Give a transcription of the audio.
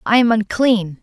I am unclean.